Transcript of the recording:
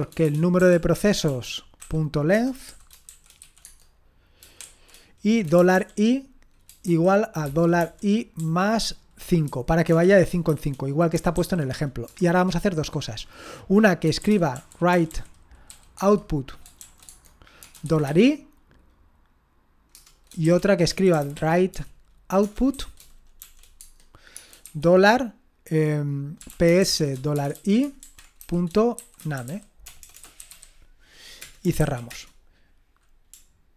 que el número de procesos .length y $i igual a $i más 5, para que vaya de 5 en 5, igual que está puesto en el ejemplo. Y ahora vamos a hacer dos cosas. Una, que escriba write output $i, y otra que escriba write output $ps$i.name y cerramos.